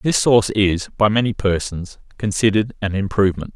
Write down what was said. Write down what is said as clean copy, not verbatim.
This source is, by many persons, considered an improvement.